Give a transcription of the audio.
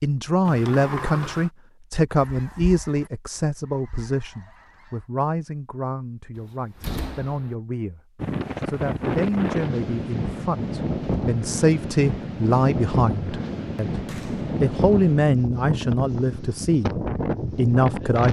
In dry, level country, take up an easily accessible position with rising ground to your right and on your rear, so that danger may be in front and safety lie behind. A holy man I shall not live to see, enough could I